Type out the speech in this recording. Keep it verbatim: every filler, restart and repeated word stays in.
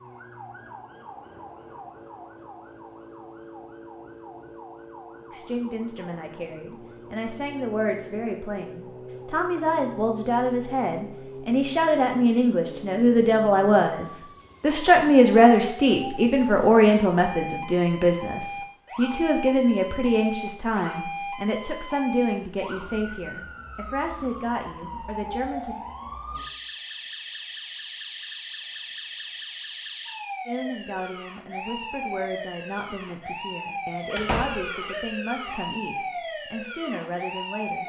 Stringed instrument I carried, and I sang the words very plain. Tommy's eyes bulged out of his head, and he shouted at me in English to know who the devil I was. This struck me as rather steep, even for Oriental methods of doing business. You two have given me a pretty anxious time, and it took some doing to get you safe here. If Rasta had got you, or the Germans had June and Gaudium and the whispered words I had not been meant to hear, and it is obvious that the thing must come east, and sooner rather than later.